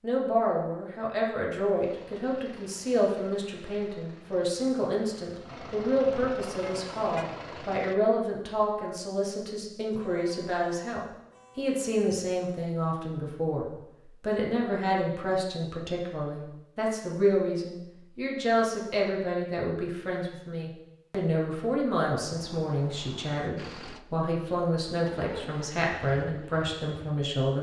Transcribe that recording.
No borrower, however adroit, could hope to conceal from Mr. Panton, for a single instant, the real purpose of his call by irrelevant talk and solicitous inquiries about his health. He had seen the same thing often before, but it never had impressed him particularly. "That's the real reason. You're jealous of everybody that would be friends with me." "I've been over 40 miles since morning," she chattered, while he flung the snowflakes from his hat brim and brushed them from his shoulder.